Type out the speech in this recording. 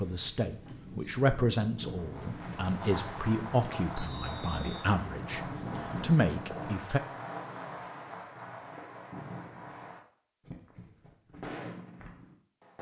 for the state, which represents all and is preoccupied by the average, to make effective.